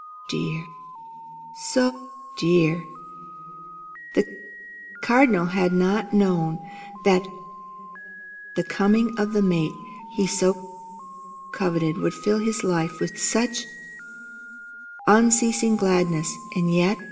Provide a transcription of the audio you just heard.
dear, so dear. The Cardinal had not known that the coming of the mate he so coveted would fill his life with such unceasing gladness, and yet